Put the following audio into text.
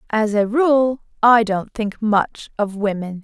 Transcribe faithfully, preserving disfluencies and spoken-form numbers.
As a rule, I don't think much of women.